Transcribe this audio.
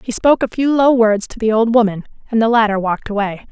He spoke a few low words to the old woman, and the latter walked away.